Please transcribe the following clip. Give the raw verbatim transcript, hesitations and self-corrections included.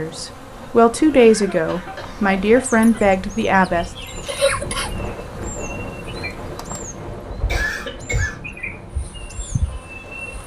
Well, two days ago, my dear friend begged the abbess